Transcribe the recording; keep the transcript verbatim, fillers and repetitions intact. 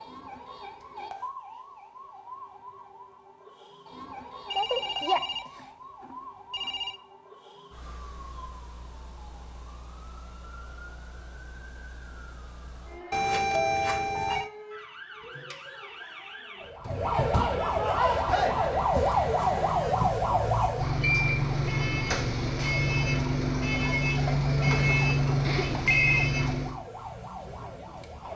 Satu, ya.